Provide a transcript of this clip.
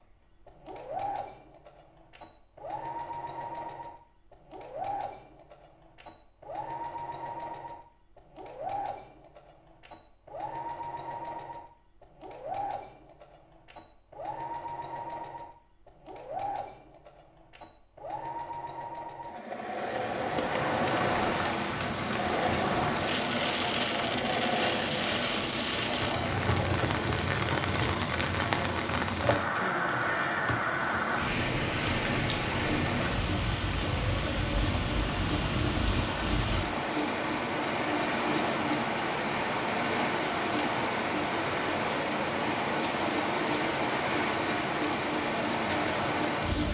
(no speech)